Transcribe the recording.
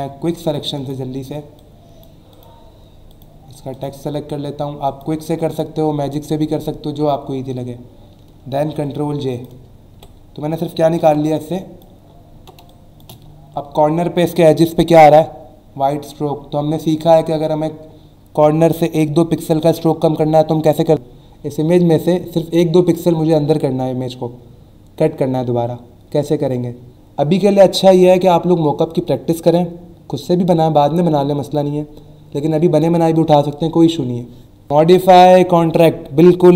Quick selection से जल्दी से इसका टेक्स्ट सेलेक्ट कर लेता हूँ। आप क्विक से कर सकते हो, मैजिक से भी कर सकते हो, जो आपको ईजी लगे। देन कंट्रोल जे। तो मैंने सिर्फ क्या निकाल लिया इससे, अब कॉर्नर पे इसके एजिस पे क्या आ रहा है, वाइट स्ट्रोक। तो हमने सीखा है कि अगर हमें कॉर्नर से 1-2 पिक्सल का स्ट्रोक कम करना है तो हम कैसे कर, इस इमेज में से सिर्फ 1-2 पिक्सल मुझे अंदर करना है, इमेज को कट करना है दोबारा। कैसे करेंगे, अभी के लिए अच्छा ये है कि आप लोग मॉकअप की प्रैक्टिस करें, खुद से भी बनाएं, बाद में बना लें, मसला नहीं है, लेकिन अभी बने बनाए भी उठा सकते हैं, कोई इशू नहीं है। मॉडिफाई कॉन्ट्रैक्ट, बिल्कुल